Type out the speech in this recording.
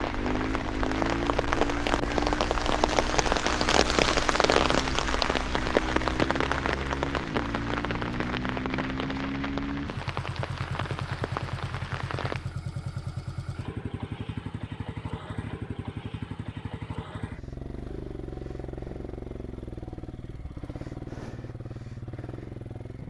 (no speech)